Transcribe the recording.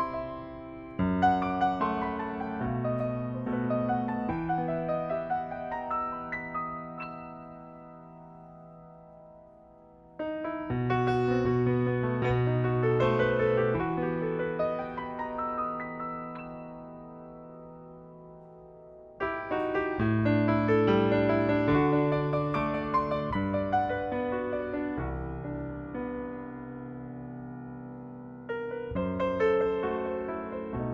(no speech)